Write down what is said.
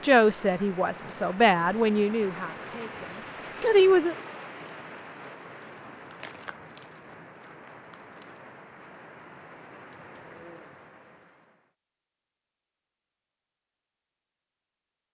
Joe said he wasn't so bad when you knew how to take them, but he was